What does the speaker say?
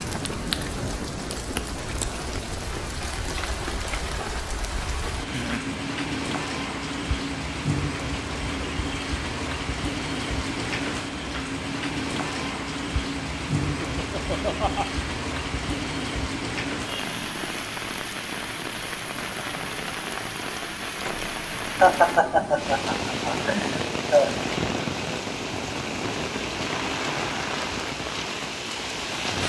(no speech)